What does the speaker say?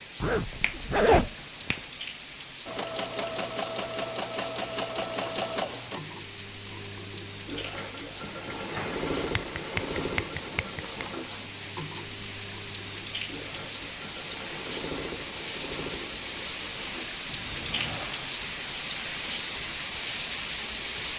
(no speech)